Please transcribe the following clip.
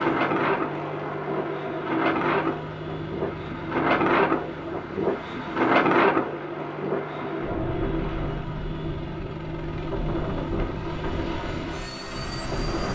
(no speech)